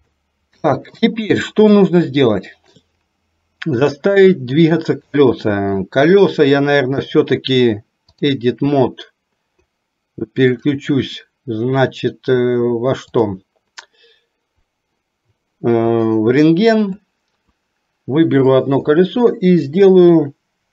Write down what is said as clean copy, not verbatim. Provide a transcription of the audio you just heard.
Так, теперь что нужно сделать? Заставить двигаться колеса. Колеса я, наверное, все-таки Edit Mode переключусь, значит, во что? В рентген. Выберу одно колесо и сделаю